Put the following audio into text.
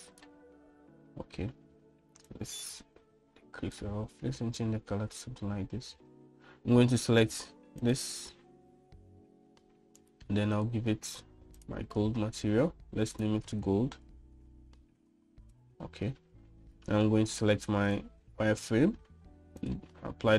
Okay, let's decrease it off. Let's change the color to something like this. I'm going to select this, and then I'll give it my gold material. Let's name it to gold. Okay, and I'm going to select my wireframe and apply